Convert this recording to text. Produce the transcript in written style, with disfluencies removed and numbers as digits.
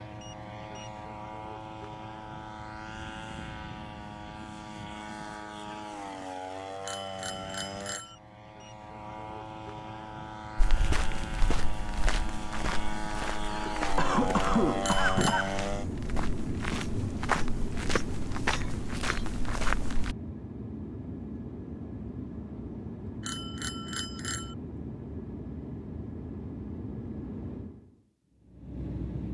(no speech)